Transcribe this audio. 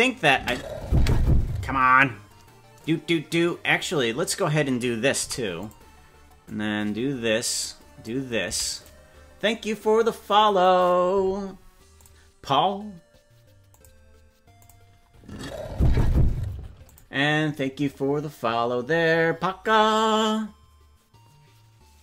think that Come on. Actually, let's go ahead and do this, too. And then do this. Do this. Thank you for the follow, Paul. And thank you for the follow there, Paka.